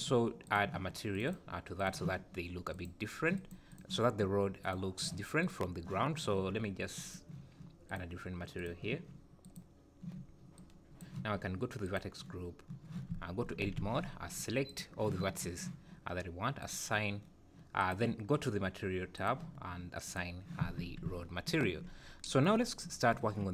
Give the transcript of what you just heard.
also add a material to that so that they look a bit different, so that the road looks different from the ground. So let me just add a different material here. Now I can go to the vertex group, go to edit mode, select all the vertices that I want, assign, then go to the material tab and assign the road material. So now let's start working on